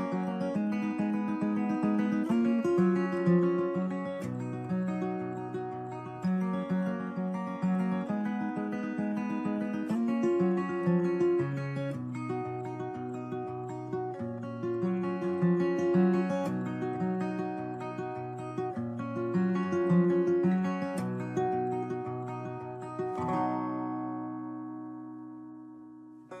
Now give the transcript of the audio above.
(no speech)